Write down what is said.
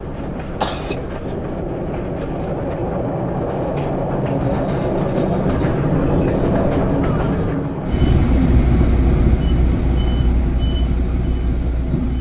(no speech)